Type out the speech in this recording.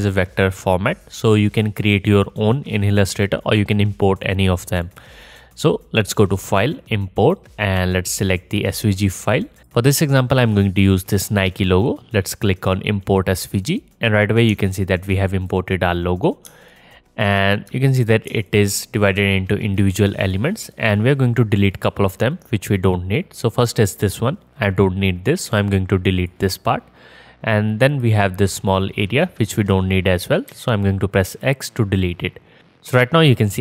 is a vector format, so you can create your own in Illustrator or you can import any of them. So let's go to File, Import, and let's select the SVG file. For this example, I'm going to use this Nike logo. Let's click on Import SVG, and right away you can see that we have imported our logo. And you can see that it is divided into individual elements, and we're going to delete a couple of them which we don't need. So first is this one. I don't need this, so I'm going to delete this part. And then we have this small area which we don't need as well, so I'm going to press X to delete it. So right now you can see